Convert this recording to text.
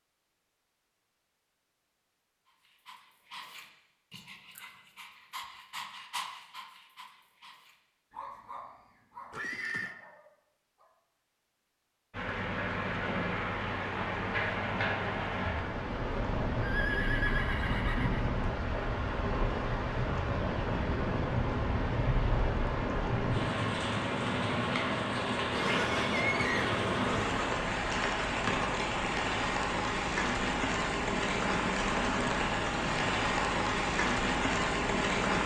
(no speech)